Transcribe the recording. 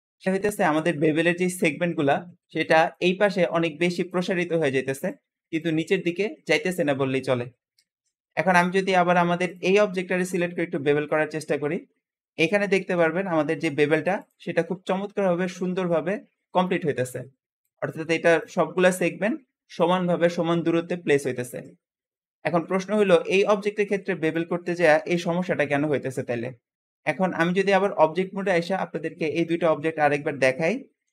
সেটা হইতেছে আমাদের বেভেলের যে সেগমেন্টগুলা সেটা এই পাশে অনেক বেশি প্রসারিত হয়ে যাইতেছে, কিন্তু নিচের দিকে যাইতেছে না বললেই চলে। এখন আমি যদি আবার আমাদের এই অবজেক্টটারে সিলেক্ট করে একটু বেভেল করার চেষ্টা করি, এখানে দেখতে পারবেন আমাদের যে বেভেলটা সেটা খুব চমৎকারভাবে সুন্দরভাবে কমপ্লিট হইতেছে, অর্থাৎ এটা সবগুলা সেগমেন্ট সমানভাবে সমান দূরত্বে প্লেস হইতেছে। এখন প্রশ্ন হলো এই অবজেক্টের ক্ষেত্রে বেভেল করতে যায় এই সমস্যাটা কেন হইতেছে তাইলে? এখন আমি যদি আবার অবজেক্ট মোডে এসে আপনাদেরকে এই দুইটা অবজেক্ট আরেকবার দেখাই,